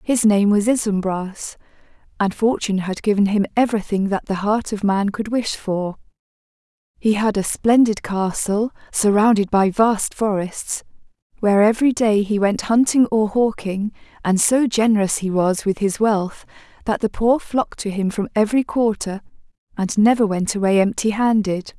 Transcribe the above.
His name was Isumbras, and fortune had given him everything that the heart of man could wish for. He had a splendid castle, surrounded by vast forests, where every day he went hunting or hawking, and so generous he was with his wealth that the poor flocked to him from every quarter, and never went away empty-handed.